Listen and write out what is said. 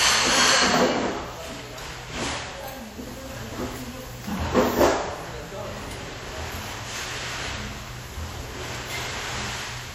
(no speech)